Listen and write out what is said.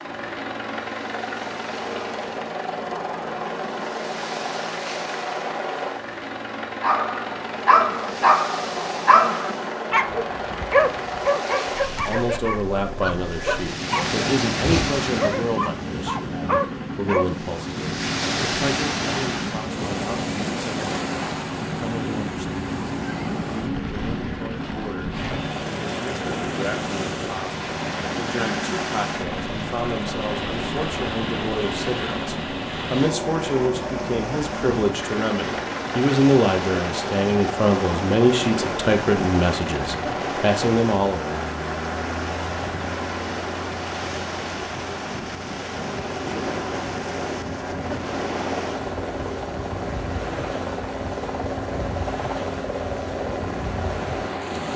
Almost overlapped by another sheep. There isn't any pleasure in the world like this, Overwood impulsively. The pleasure of having thoughts about how to use it separately. Someone who understands. They drank 2 cocktails and found themselves unfortunately devoid of cigarettes, a misfortune which it became his privilege to remedy. He was in the library, standing in front of those many sheets of typewritten messages, passing them all over.